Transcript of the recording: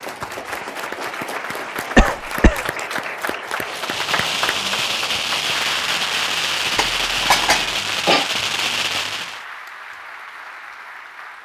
(no speech)